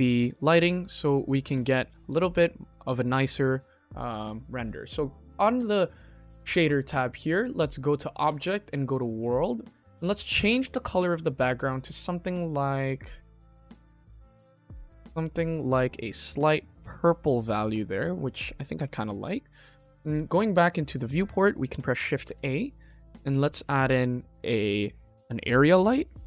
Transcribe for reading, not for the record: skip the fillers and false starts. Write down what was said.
the lighting so we can get a little bit of a nicer render. So on the shader tab here, let's go to object and go to world, and let's change the color of the background to something like a slight purple value there, which I think I kind of like. And going back into the viewport, we can press Shift A, and let's add in an area light.